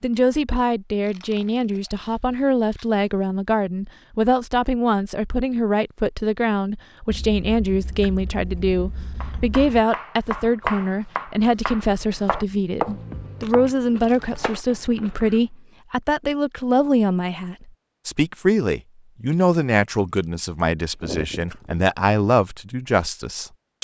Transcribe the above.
Then Josie Pye dared Jane Andrews to hop on her left leg around the garden, without stopping once or putting her right foot to the ground, which Jane Andrews gamely tried to do, but gave out at the third corner and had to confess herself defeated. The roses and buttercups were so sweet and pretty. I thought they looked lovely on my hat. Speak freely. You know the natural goodness of my disposition, and that I love to do justice.